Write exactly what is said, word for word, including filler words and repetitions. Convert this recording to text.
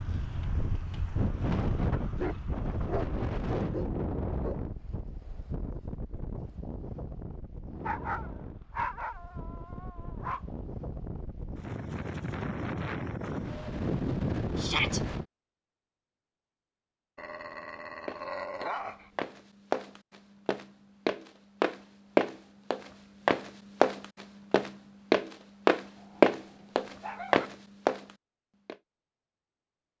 Shit!